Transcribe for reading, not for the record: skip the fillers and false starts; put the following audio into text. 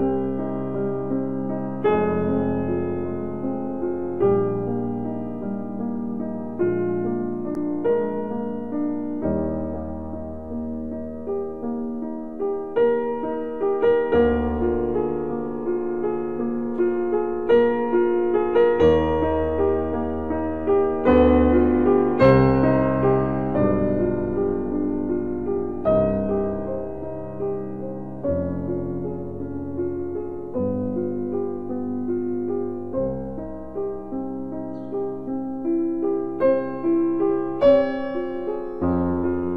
(no speech)